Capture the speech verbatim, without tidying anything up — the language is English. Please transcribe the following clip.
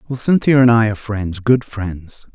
Well, Cynthia and I are friends, good friends.